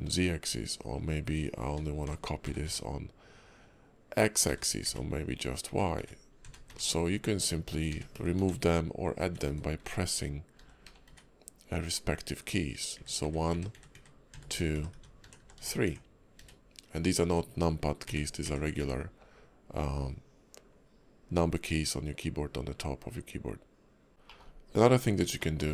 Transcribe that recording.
z-axis, or maybe I only want to copy this on x-axis, or maybe just y. So you can simply remove them or add them by pressing respective keys. So 1, 2, 3. And these are not numpad keys, these are regular number keys on your keyboard, on the top of your keyboard. Another thing that you can do